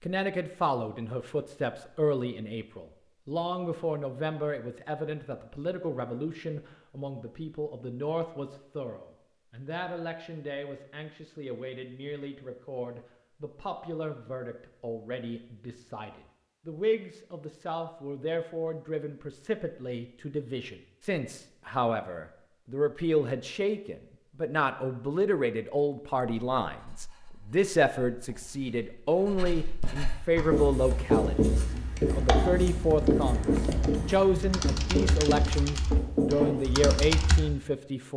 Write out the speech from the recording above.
Connecticut followed in her footsteps early in April. Long before November, it was evident that the political revolution among the people of the North was thorough, and that election day was anxiously awaited merely to record the popular verdict already decided. The Whigs of the South were therefore driven precipitately to division. Since, however, the repeal had shaken, but not obliterated old party lines, this effort succeeded only in favorable localities. On the 34th Congress, chosen at these elections during the year 1854.